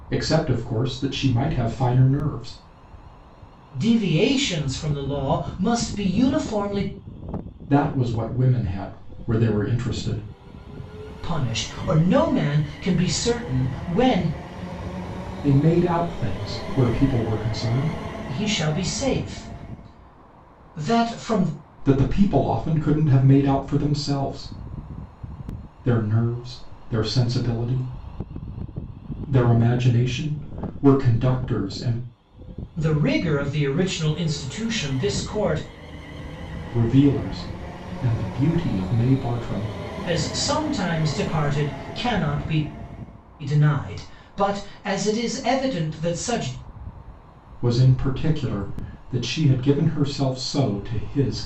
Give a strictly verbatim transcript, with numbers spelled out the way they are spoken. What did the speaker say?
Except, of course, that she might have finer nerves. Deviations from the law must be uniformly... That was what women had, where they were interested. Punished, or no man can be certain when... They made out things where people were concerned. He shall be safe. That from... That the people often couldn't have made out for themselves. Their nerves, their sensibility, their imagination were conductors and... The rigor of the original institution, this court... Revealers, and the beauty of May Bartram... Has sometimes departed, cannot be denied. But as it is evident that such... Was in particular that she had given herself so to his